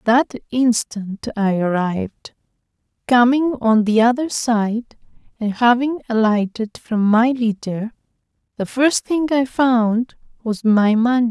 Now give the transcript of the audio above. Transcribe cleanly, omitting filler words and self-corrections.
That instant I arrived, coming on the other side, and having alighted from my litter, the first thing I found was my money.